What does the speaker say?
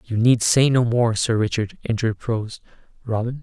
"You need say no more," Sir Richard interposed. "Robin,